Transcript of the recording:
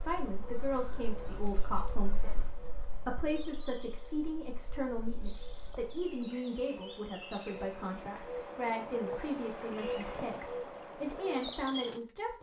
Finally, the girls came to the old Copp homestead, a place of such exceeding external neatness that even Green Gables would have suffered by contrast, dragged in the previously mentioned kegs, and Anne found that it was just